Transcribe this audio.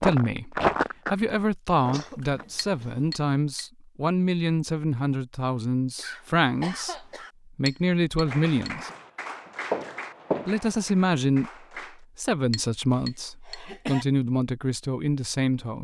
Tell me, have you ever thought that 7 times 1,700,000 francs make nearly 12 million? Let us imagine 7 such months, continued Monte Cristo in the same tone.